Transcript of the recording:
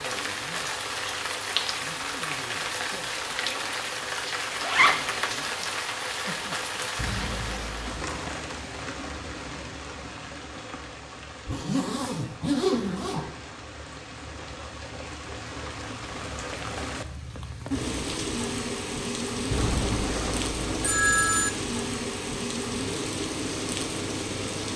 (no speech)